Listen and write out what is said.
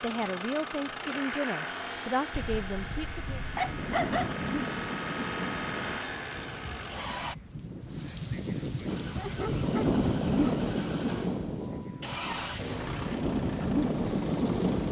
They had a real Thanksgiving dinner. The doctor gave them sweet potatoes.